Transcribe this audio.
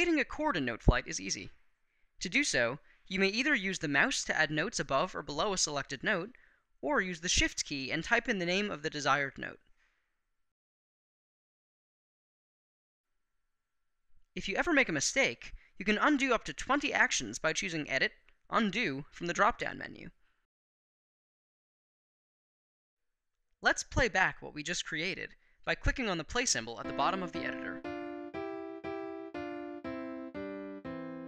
Creating a chord in NoteFlight is easy. To do so, you may either use the mouse to add notes above or below a selected note, or use the Shift key and type in the name of the desired note. If you ever make a mistake, you can undo up to 20 actions by choosing Edit, Undo from the drop-down menu. Let's play back what we just created by clicking on the play symbol at the bottom of the editor.